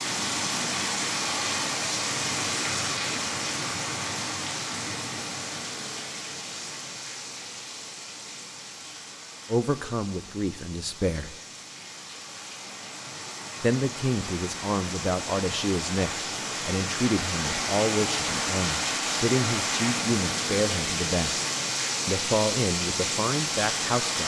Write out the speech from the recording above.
Overcome with grief and despair. Then the king threw his arms about Ardashir's neck and entreated him with all worship and honor, bidding his chief eunuchs bear him to the bath, and to fall in with the fine fat housewife